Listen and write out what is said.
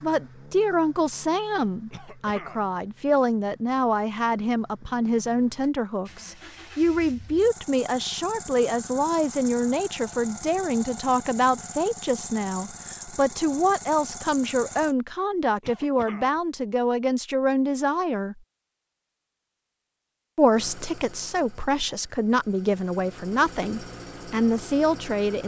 "But, dear Uncle Sam," I cried, feeling that now I had him upon his own tenterhooks, "you rebuked me as sharply as lies in your nature for daring to talk about fate just now. But to what else comes your own conduct if you are bound to go against your own desire?" Of course tickets so precious could not be given away for nothing, and the seal trade